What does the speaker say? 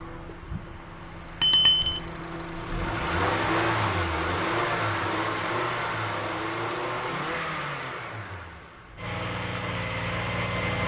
(no speech)